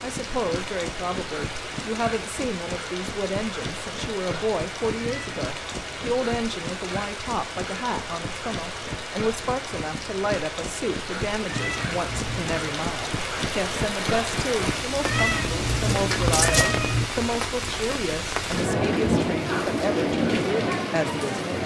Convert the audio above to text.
I suppose, very probably, you haven't seen one of these wood engines since you were a boy 40 years ago. The old engine with a Y top like a hat on its funnel, and with sparks enough to light up a suit for damages once in every mile. Yes, and the best too, the most comfortable, the most reliable, the most luxurious, and the speediest train that ever turned wheel, as it is known.